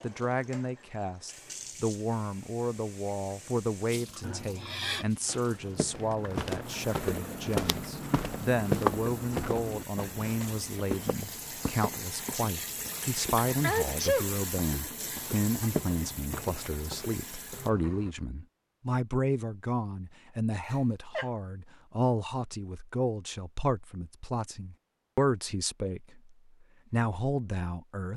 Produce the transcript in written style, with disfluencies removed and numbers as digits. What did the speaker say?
The dragon they cast, the worm o'er the wall for the wave to take, and surges swallowed that shepherd of gems. Then the woven gold on a wain was laden, countless quite. He spied and hauled the hero band. Kin and clansmen clustered asleep, hardy liegemen. My brave are gone, and the helmet hard, all haughty with gold, shall part from its plotting. Words he spake. Now hold thou, earth,